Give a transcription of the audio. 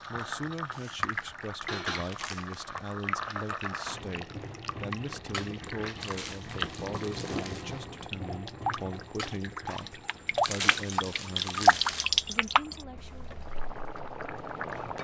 No sooner had she expressed her delight in Mr. Allen's lengthened stay, than Miss Tony told her of her father's having just determined upon quitting Bath by the end of another week. As an intellectual